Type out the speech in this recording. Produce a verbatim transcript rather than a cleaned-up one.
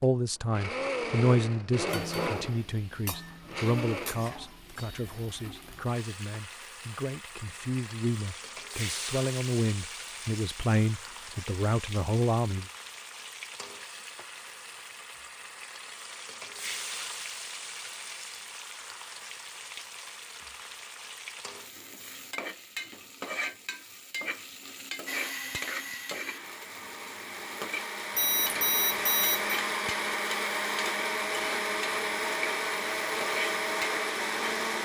All this time, the noise in the distance continued to increase. The rumble of carts, the clatter of horses, the cries of men, a great confused rumour came swelling on the wind, and it was plain that the rout of the whole army.